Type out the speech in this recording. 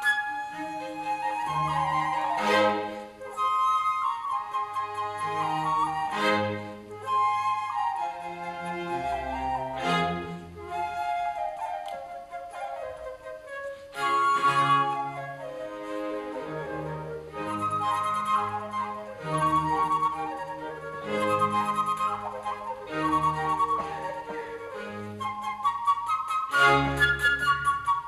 (no speech)